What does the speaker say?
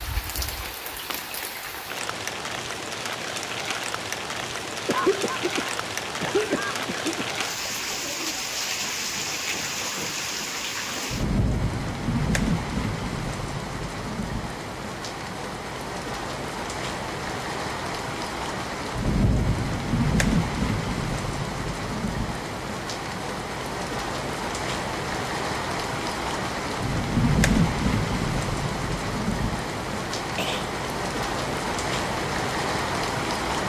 (no speech)